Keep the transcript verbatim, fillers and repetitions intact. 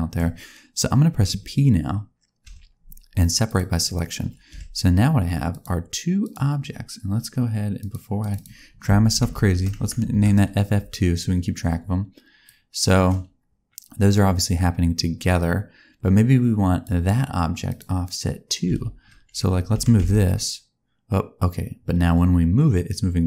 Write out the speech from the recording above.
out there. So I'm going to press P now and separate by selection. So now what I have are two objects, and let's go ahead and before I drive myself crazy, let's name that F F two so we can keep track of them. So those are obviously happening together, but maybe we want that object offset too. So like, let's move this. Oh, okay. But now when we move it, it's moving